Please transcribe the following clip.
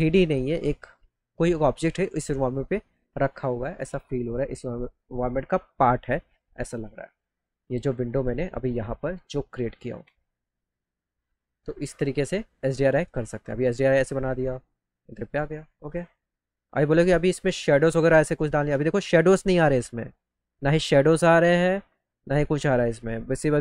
3D नहीं है, एक कोई ऑब्जेक्ट है इस इन्वायरमेंट पे रखा हुआ है, ऐसा फील हो रहा है, इस इन्वायरमेंट का पार्ट है ऐसा लग रहा है ये जो विंडो मैंने अभी यहाँ पर जो क्रिएट किया हूँ। तो इस तरीके से HDRI कर सकते हैं। अभी HDRI ऐसे बना दिया, इधर पे आ गया। ओके, अभी बोलोगे अभी इसमें शेडोज़ वगैरह ऐसे कुछ डालने, अभी देखो शेडोज़ नहीं आ रहे इसमें, ना ही शेडोज़ आ रहे हैं ना ही कुछ आ रहा है इसमें, वैसे